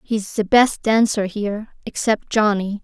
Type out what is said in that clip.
He's the best dancer here, except Johnny.